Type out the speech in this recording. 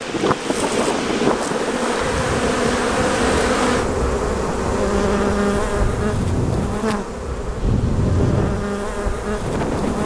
(no speech)